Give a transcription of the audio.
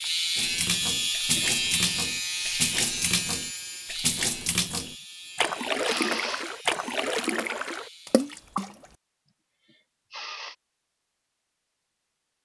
(no speech)